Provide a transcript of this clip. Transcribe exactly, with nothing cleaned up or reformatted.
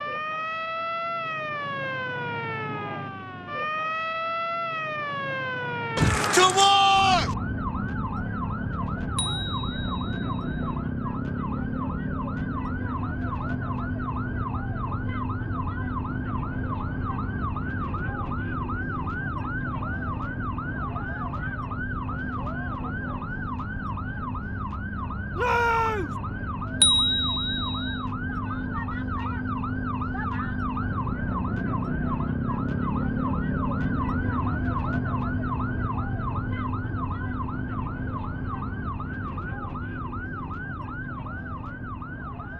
Come on!